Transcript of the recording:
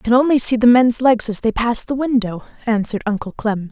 "I can only see the men's legs as they pass the window," answered Uncle Clem.